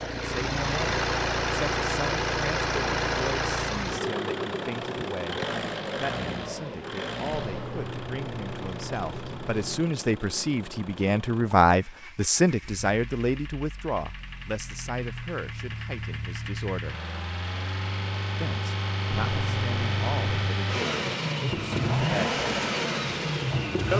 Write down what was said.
Say no more. Such a sudden transport of joy seized him that he fainted away. That night Sunday did all they could to bring him to himself, but as soon as they perceived he began to revive, the Syndic desired the lady to withdraw, lest the sight of her should heighten his disorder. Thence, notwithstanding all they could endure, they pursued the bed.